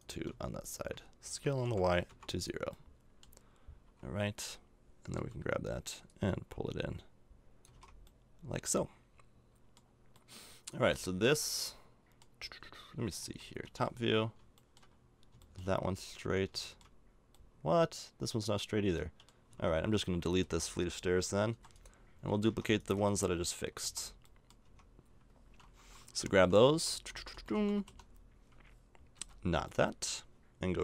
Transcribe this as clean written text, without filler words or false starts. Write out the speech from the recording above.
2 on that side. Scale on the Y to 0. All right, and then we can grab that and pull it in like so. All right, so this, let me see here, top view, that one's straight. What? This one's not straight either. All right, I'm just gonna delete this fleet of stairs then, and we'll duplicate the ones that I just fixed. So grab those, not that, and go